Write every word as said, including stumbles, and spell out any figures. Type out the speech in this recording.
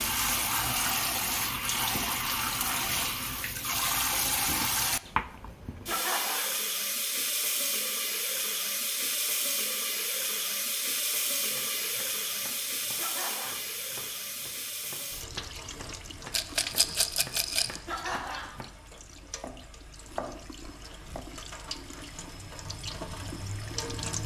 (no speech)